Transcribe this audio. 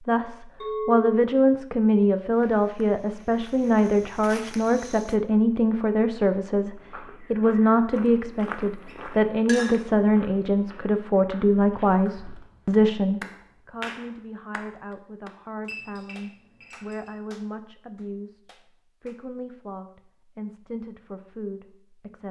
Thus, while the Vigilance Committee of Philadelphia especially neither charged nor accepted anything for their services, it was not to be expected that any of the Southern agents could afford to do likewise. The position caused me to be hired out with a hard family, where I was much abused, frequently flogged, and stinted for food, etc.